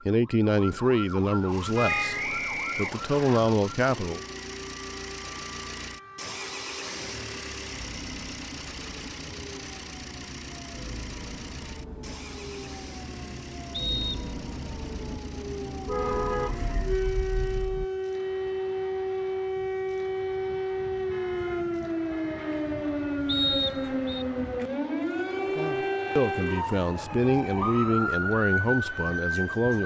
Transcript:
In 1893, the number was less, but the total nominal capital still can be found spinning and weaving and wearing homespun as in colonial